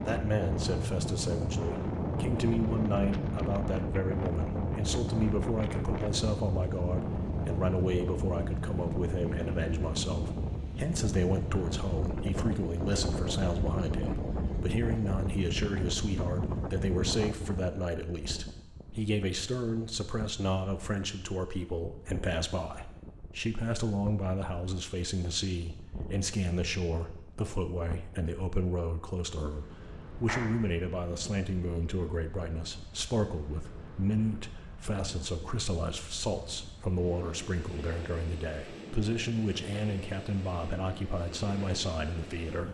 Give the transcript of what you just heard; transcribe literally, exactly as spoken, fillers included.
That man, said Festus savagely, came to me one night about that very woman, insulted me before I could put myself on my guard, and ran away before I could come up with him and avenge myself. Hence, as they went towards home, he frequently listened for sounds behind him, but hearing none, he assured his sweetheart that they were safe for that night at least. He gave a stern, suppressed nod of friendship to our people and passed by. She passed along by the houses facing the sea and scanned the shore, the footway, and the open road close to her, which, illuminated by the slanting moon to a great brightness, sparkled with minute facets of crystallized salts from the water sprinkled there during the day, position which Anne and Captain Bob had occupied side by side in the theater.